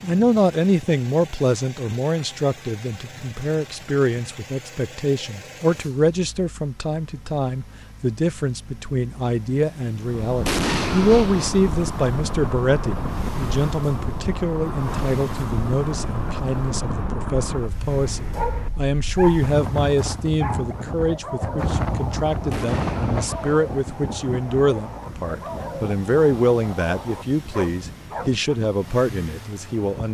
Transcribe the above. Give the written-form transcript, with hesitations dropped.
I know not anything more pleasant or more instructive than to compare experience with expectation, or to register from time to time the difference between idea and reality. You will receive this by Mr. Baretti, a gentleman particularly entitled to the notice and kindness of the Professor of Poesy. I am sure you have my esteem for the courage with which you contracted them and the spirit with which you endure them. But am very willing that, if you please, he should have a part in it, as he will